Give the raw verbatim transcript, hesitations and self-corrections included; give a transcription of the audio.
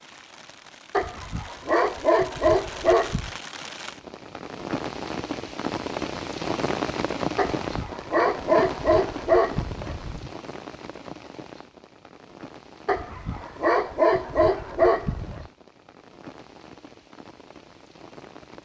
(no speech)